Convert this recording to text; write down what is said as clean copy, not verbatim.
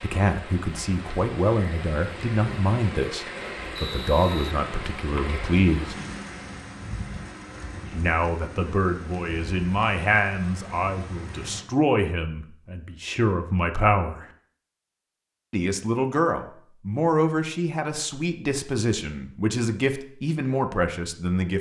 The cat, who could see quite well in the dark, did not mind this, but the dog was not particularly pleased. Now that the bird boy is in my hands, I will destroy him and be sure of my power. Prettiest little girl. Moreover, she had a sweet disposition, which is a gift even more precious than the gift